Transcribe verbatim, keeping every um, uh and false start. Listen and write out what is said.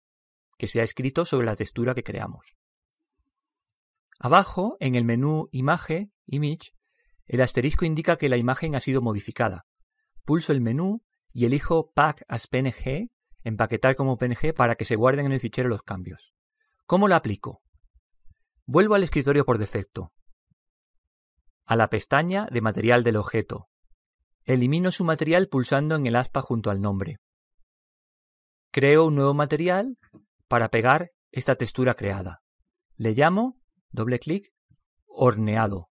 que sea escrito sobre la textura que creamos. Abajo, en el menú Imagen, Image, el asterisco indica que la imagen ha sido modificada. Pulso el menú y elijo Pack as P N G, empaquetar como P N G, para que se guarden en el fichero los cambios. ¿Cómo la aplico? Vuelvo al escritorio por defecto. A la pestaña de material del objeto. Elimino su material pulsando en el aspa junto al nombre. Creo un nuevo material para pegar esta textura creada. Le llamo, doble clic, horneado.